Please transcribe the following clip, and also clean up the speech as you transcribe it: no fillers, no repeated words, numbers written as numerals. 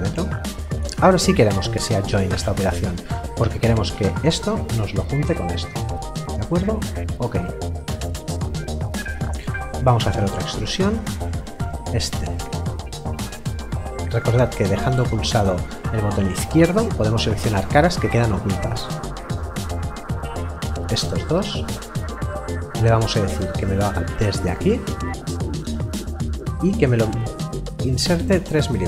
¿no? Ahora sí queremos que sea join esta operación, porque queremos que esto nos lo junte con esto. ¿De acuerdo? Ok. Vamos a hacer otra extrusión. Recordad que dejando pulsado el botón izquierdo podemos seleccionar caras que quedan ocultas. Estos dos. Le vamos a decir que me lo haga desde aquí y que me lo inserte 3 mm.